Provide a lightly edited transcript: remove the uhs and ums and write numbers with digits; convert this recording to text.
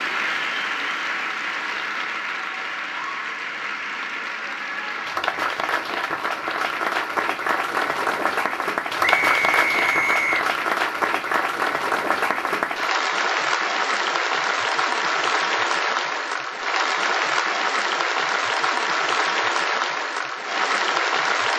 (no speech)